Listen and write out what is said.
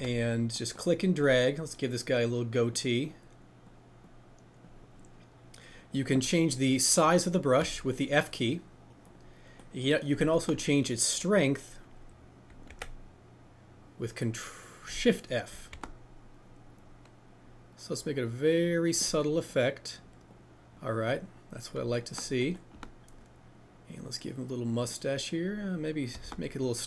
and just click and drag. Let's give this guy a little goatee. You can change the size of the brush with the F key. You can also change its strength with Shift F. So let's make it a very subtle effect. Alright, that's what I like to see. And let's give him a little mustache here. Maybe make it a little